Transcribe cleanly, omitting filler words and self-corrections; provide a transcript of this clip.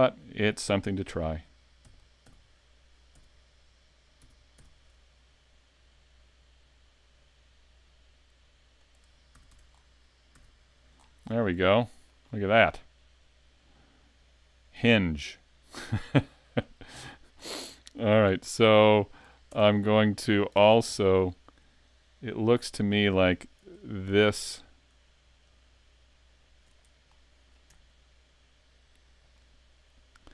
But it's something to try. There we go. Look at that. Hinge. All right, so I'm going to also, it looks to me like this